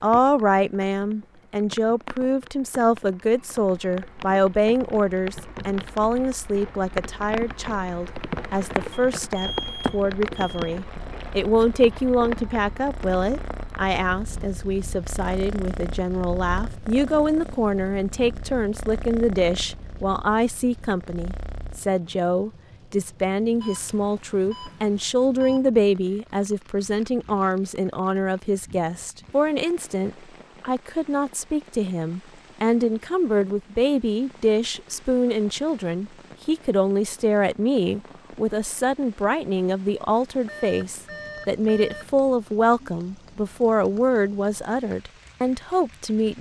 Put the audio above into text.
"All right, ma'am." And Joe proved himself a good soldier by obeying orders and falling asleep like a tired child as the first step toward recovery. "It won't take you long to pack up, will it?" I asked as we subsided with a general laugh. "You go in the corner and take turns licking the dish while I see company," said Joe, disbanding his small troop and shouldering the baby as if presenting arms in honor of his guest. For an instant, I could not speak to him, and encumbered with baby, dish, spoon, and children, he could only stare at me with a sudden brightening of the altered face that made it full of welcome before a word was uttered, and hoped to meet